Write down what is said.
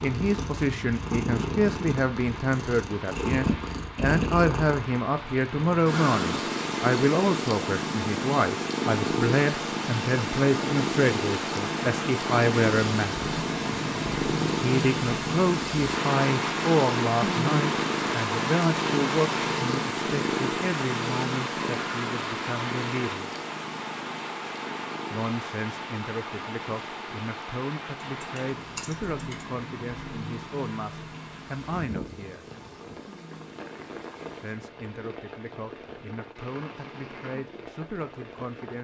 In his position he can scarcely have been tampered with again, and I'll have him up here tomorrow morning. I will also question his wife." I was red, and then placed him straight with me, as if I were a mat. He did not close his eyes all last night, and the guards who watched him expected every moment that he would become delirious. "Nonsense!" interrupted Lecoq, in a tone that betrayed superative confidence in his own muscle. "Am I not here?" "Nonsense!" interrupted Lecoq, in a tone that betrayed superative confidence